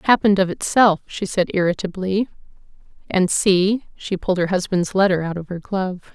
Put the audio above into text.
"Happened of itself," she said irritably. "And see," she pulled her husband's letter out of her glove.